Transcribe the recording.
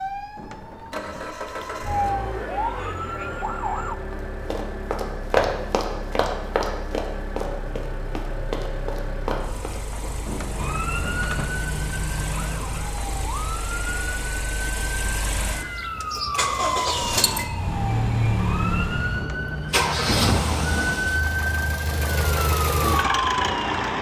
(no speech)